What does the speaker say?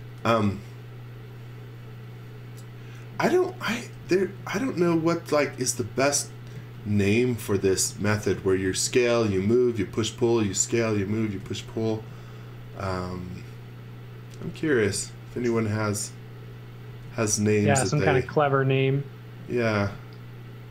I don't know what like is the best name for this method where you scale, you move, you push pull, you scale, you move, you push pull. I'm curious if anyone has names. Yeah, some kind of clever name. Yeah.